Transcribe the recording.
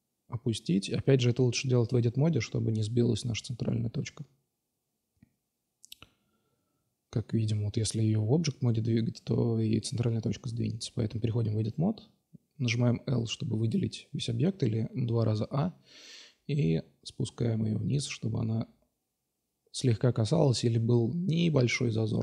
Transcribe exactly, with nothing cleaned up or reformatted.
опустить. Опять же, это лучше делать в Edit моде, чтобы не сбилась наша центральная точка. Как видим, вот если ее в Object моде двигать, то и центральная точка сдвинется. Поэтому переходим в Edit мод, нажимаем L, чтобы выделить весь объект, или два раза A, и спускаем ее вниз, чтобы она слегка касалась или был небольшой зазор.